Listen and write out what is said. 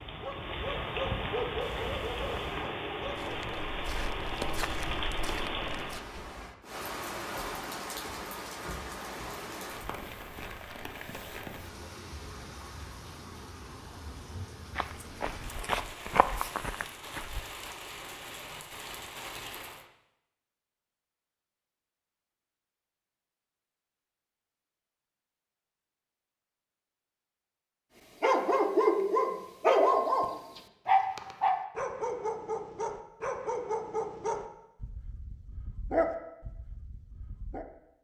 (no speech)